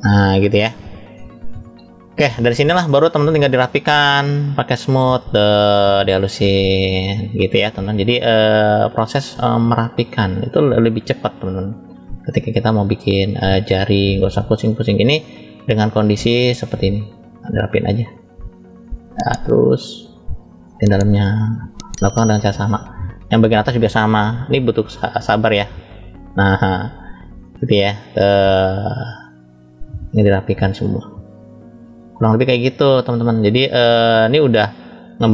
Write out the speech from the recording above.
Nah gitu ya. Oke, dari sinilah baru teman-teman tinggal dirapikan pakai smooth, dihalusin gitu ya teman-teman. Jadi proses merapikan itu lebih cepat teman-teman ketika kita mau bikin jari, nggak usah pusing-pusing. Ini dengan kondisi seperti ini, dirapin aja ya, terus di dalamnya lakukan dengan cara sama, yang bagian atas juga sama. Ini butuh sabar ya. Nah gitu ya, ini dirapikan semua kurang lebih kayak gitu teman-teman. Jadi ini udah